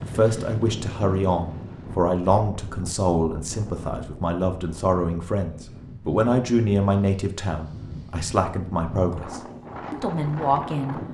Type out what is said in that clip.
First I wished to hurry on, for I longed to console and sympathize with my loved and sorrowing friends. But when I drew near my native town, I slackened my progress. Gentlemen walk in.